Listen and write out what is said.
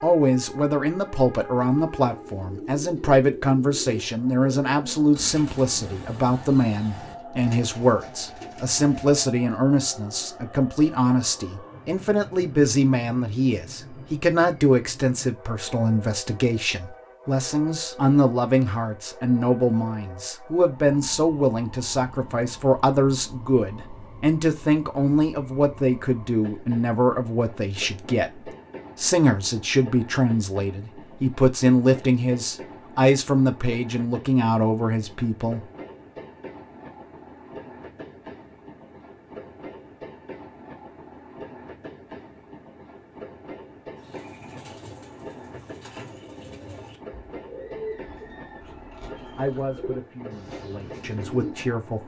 Always, whether in the pulpit or on the platform, as in private conversation, there is an absolute simplicity about the man and his words. A simplicity and earnestness, a complete honesty. Infinitely busy man that he is. He cannot do extensive personal investigation. Blessings on the loving hearts and noble minds who have been so willing to sacrifice for others' good and to think only of what they could do and never of what they should get. Singers, it should be translated. He puts in, lifting his eyes from the page and looking out over his people. I was but a few minutes late with cheerful